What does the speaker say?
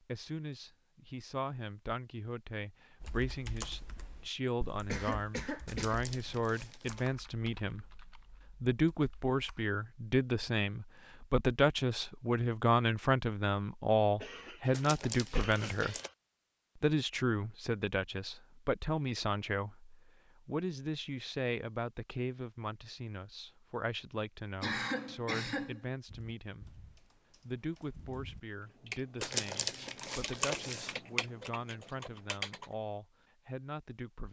As soon as he saw him, Don Quixote, bracing his shield on his arm and drawing his sword, advanced to meet him. The duke with boar spear did the same, but the duchess would have gone in front of them all had not the duke prevented her. "That is true," said the duchess; "but tell me, Sancho, what is this you say about the cave of Montesinos, for I should like to know." Sword advanced to meet him. The duke with boar spear did the same, but the duchess would have gone in front of them all had not the duke prevented her.